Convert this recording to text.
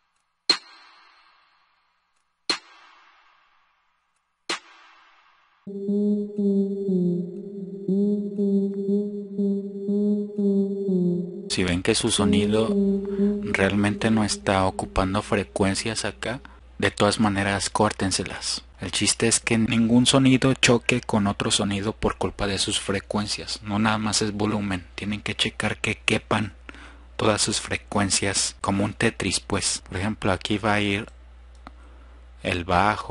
Si ven que su sonido realmente no está ocupando frecuencias acá, de todas maneras córtenselas. El chiste es que ningún sonido choque con otro sonido por culpa de sus frecuencias. No nada más es volumen, tienen que checar que quepan todas sus frecuencias como un Tetris, pues. Por ejemplo, aquí va a ir el bajo.